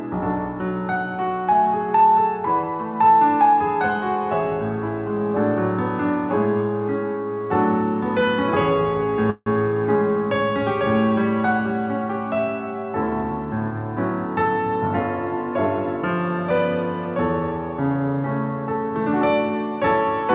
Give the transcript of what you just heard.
(no speech)